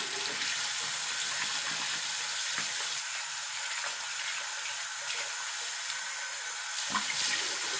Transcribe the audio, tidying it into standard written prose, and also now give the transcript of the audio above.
(no speech)